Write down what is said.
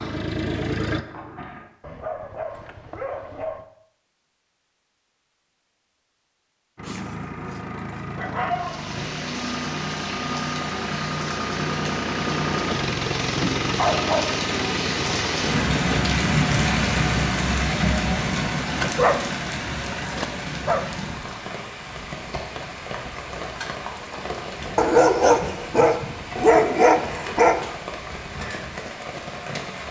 (no speech)